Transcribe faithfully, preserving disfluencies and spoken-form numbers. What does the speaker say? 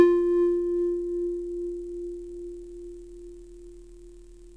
(no speech)